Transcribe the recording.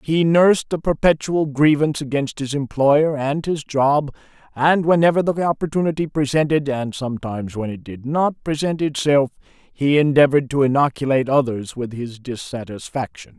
He nursed a perpetual grievance against his employer and his job, and whenever the opportunity presented, and sometimes when it did not present itself, he endeavored to inoculate others with his dissatisfaction.